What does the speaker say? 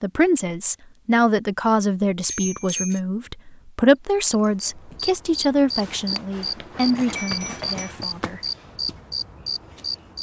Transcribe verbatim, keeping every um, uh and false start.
The princes, now that the cause of their dispute was removed, put up their swords, kissed each other affectionately, and returned to their father.